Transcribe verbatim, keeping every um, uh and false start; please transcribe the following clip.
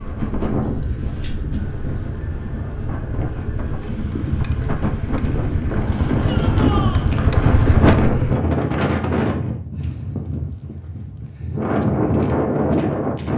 (no speech)